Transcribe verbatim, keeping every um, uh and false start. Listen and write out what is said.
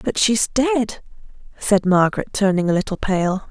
"But she's dead," said Margaret, turning a little pale.